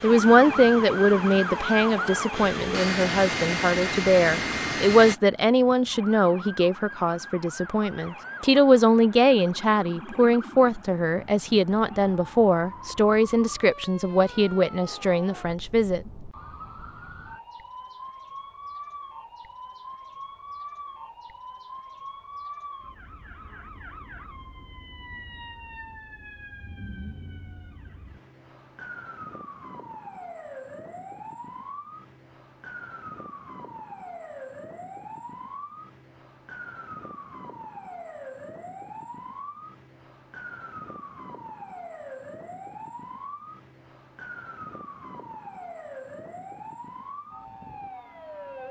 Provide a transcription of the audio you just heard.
There was one thing that would have made the pang of disappointment in her husband harder to bear. It was that anyone should know he gave her cause for disappointment. Tito was only gay and chatty, pouring forth to her, as he had not done before, stories and descriptions of what he had witnessed during the French visit.